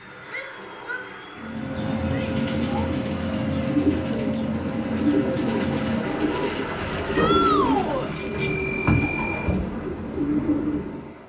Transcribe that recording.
(no speech)